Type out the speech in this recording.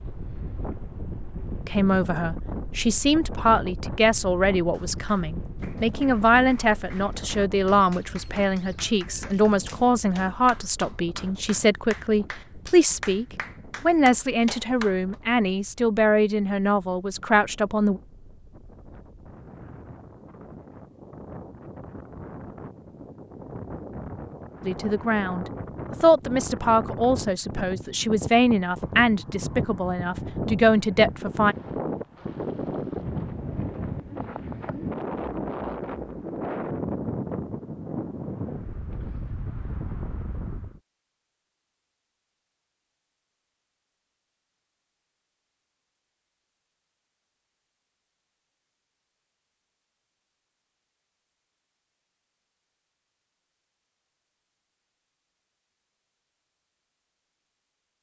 came over her. She seemed partly to guess already what was coming, making a violent effort not to show the alarm which was paling her cheeks and almost causing her heart to stop beating. She said quickly, "Please speak." When Leslie entered her room, Annie, still buried in her novel, was crouched up on the to the ground. The thought that Mr. Parker also supposed that she was vain enough and despicable enough to go into debt for finding